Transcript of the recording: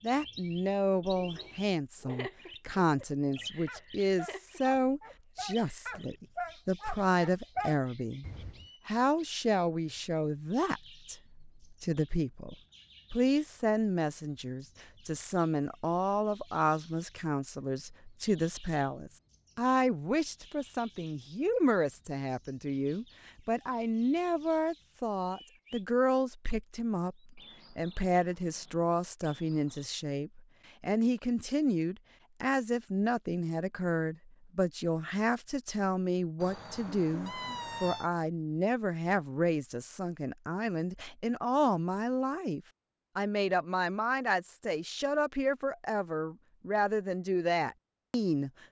That noble, handsome countenance which is so justly the pride of Araby. How shall we show that to the people? Please send messengers to summon all of Ozma's counselors to this palace. I wished for something humorous to happen to you, but I never thought. The girls picked him up and patted his straw stuffing into shape, and he continued as if nothing had occurred. But you'll have to tell me what to do, for I never have raised a sunken island in all my life. I made up my mind I'd stay shut up here forever rather than do that.